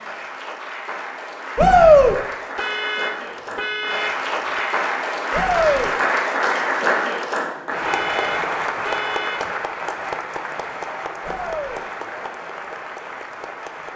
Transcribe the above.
(no speech)